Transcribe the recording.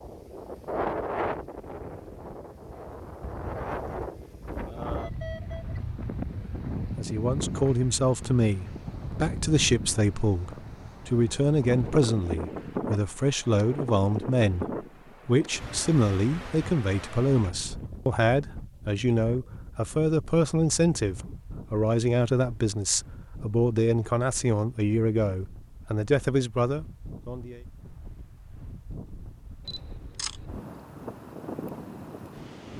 As he once called himself to me, back to the ships they pulled, to return again presently with a fresh load of armed men, which similarly they conveyed to Palomas, or had, as you know, a further personal incentive arising out of that business aboard the Encarnacion a year ago, and the death of his brother, Don Diego.